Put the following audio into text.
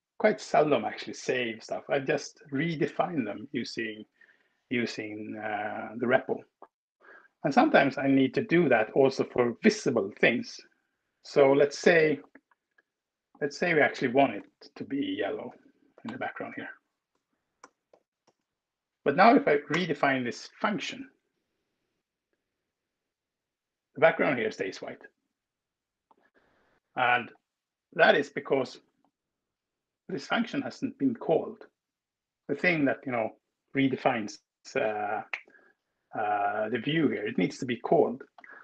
quite seldom actually save stuff. I just redefine them using the REPL. And sometimes I need to do that also for visible things. So let's say we actually want it to be yellow in the background here. But now if I redefine this function, the background here stays white. And that is because this function hasn't been called. The thing that redefines the view here, it needs to be called.